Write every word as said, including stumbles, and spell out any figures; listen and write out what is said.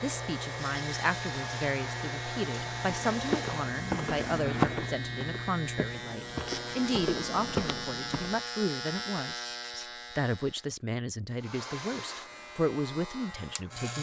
This speech of mine was afterwards variously repeated, by some to my honour, and by others represented in a contrary light. Indeed, it was often reported to be much ruder than it was. That of which this man is indicted is the worst, for it was with an intention of taking